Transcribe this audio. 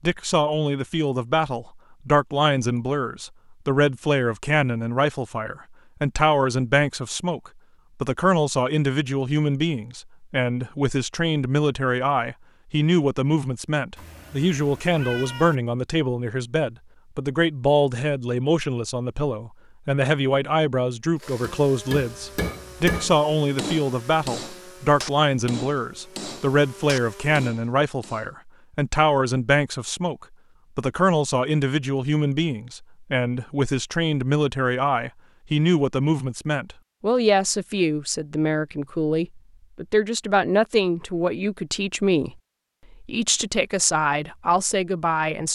Dick saw only the field of battle, dark lines and blurs, the red flare of cannon and rifle fire, and towers and banks of smoke, but the colonel saw individual human beings, and, with his trained military eye, he knew what the movements meant. The usual candle was burning on the table near his bed, but the great bald head lay motionless on the pillow, and the heavy white eyebrows drooped over closed lids. Dick saw only the field of battle, dark lines and blurs, the red flare of cannon and rifle fire, and towers and banks of smoke, but the colonel saw individual human beings, and, with his trained military eye, he knew what the movements meant. "Well, yes, a few," said the American coolly, "but they're just about nothing to what you could teach me. Each to take a side, I'll say goodbye and